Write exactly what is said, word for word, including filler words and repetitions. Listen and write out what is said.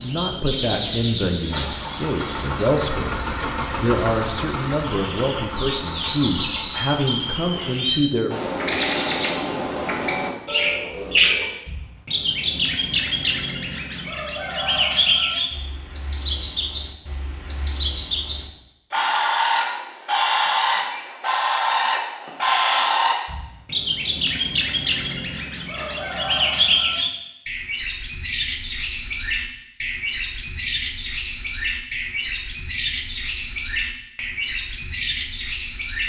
not put that in the United States as elsewhere. There are a certain number of wealthy persons who, having come into their